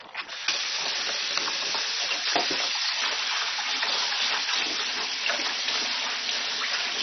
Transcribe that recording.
(no speech)